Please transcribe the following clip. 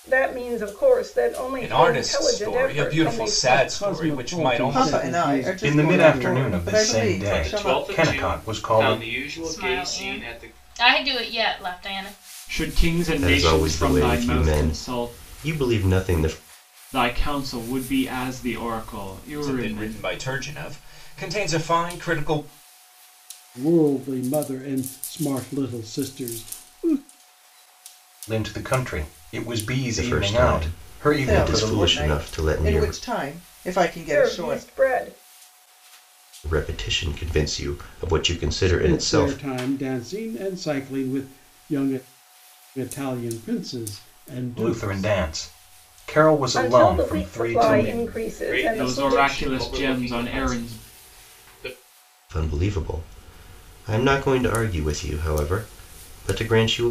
that means, of course, that only an artist's story, a beautiful, sad story, which might almost... In the mid-afternoon of the same day, Kennicott was called... the usual gay scene at the... I do it yet, Left Anna. Should kings and nations from thy mouth consult... You believe nothing Thy counsel would be as the oracle. Something written by Turgenev. Contains a fine, critical... Worldly mother and smart little sisters. Into the country. It was Bee's evening out. Her evening was foolish enough to let me... In which time, if I can get a short... bread. Repetition convince you of what you consider in itself. Spend time dancing and cycling with young Italian princes and Lutheran dance. Carol was alone from 3 to increases and those oraculous gems on errands. Unbelievable. I am not going to argue with you, however, but to grant you